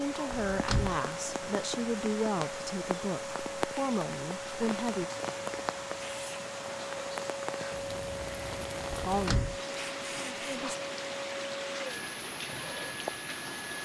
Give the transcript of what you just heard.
It came to her at last that she would do well to take a book, formally, when heavy. Calling.